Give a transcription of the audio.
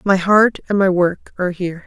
My heart and my work are here.